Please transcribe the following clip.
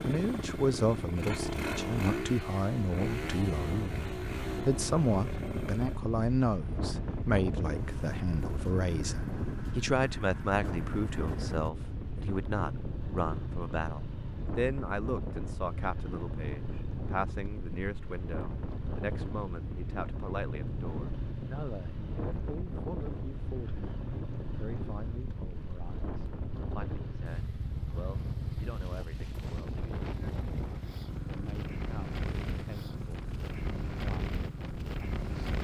Midge was of a middle stature, not too high nor too low. Had somewhat an aquiline nose, made like the handle of a razor. He tried to mathematically prove to himself that he would not run from a battle. Then I looked and saw Captain Littlepage passing the nearest window. The next moment he tapped politely at the door. Now then, all full of you 40. Very finely pulverized. Finally, he said. Well, you don't know everything in the world, do you?